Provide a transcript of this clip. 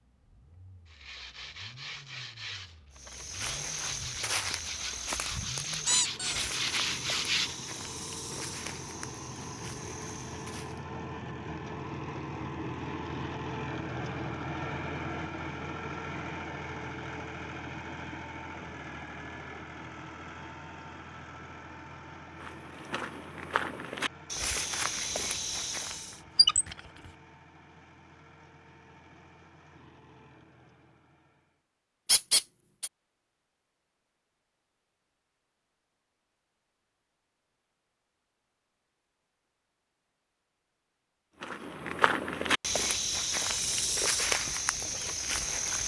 (no speech)